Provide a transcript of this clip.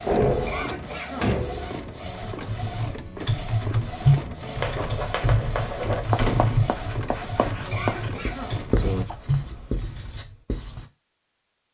(no speech)